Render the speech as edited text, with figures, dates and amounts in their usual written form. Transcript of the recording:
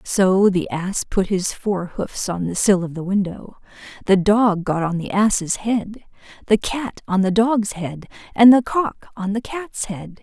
So the ass put his 4 hoofs on the sill of the window. The dog got on the ass's head, the cat on the dog's head, and the cock on the cat's head.